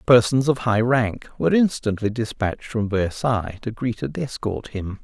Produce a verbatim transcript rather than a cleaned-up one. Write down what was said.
Persons of high rank were instantly dispatched from Versailles to greet and escort him.